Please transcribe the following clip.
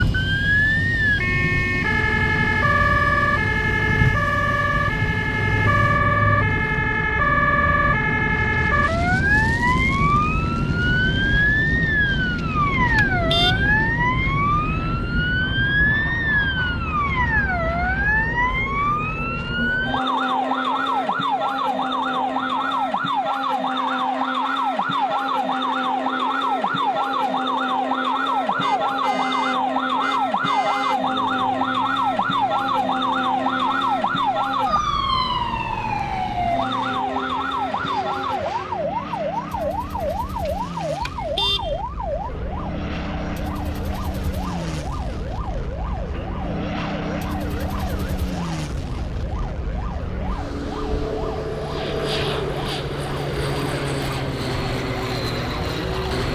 (no speech)